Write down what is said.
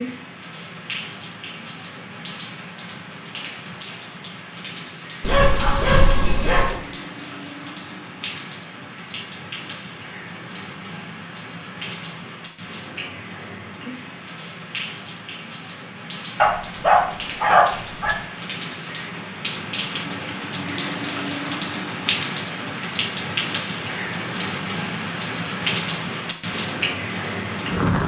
(no speech)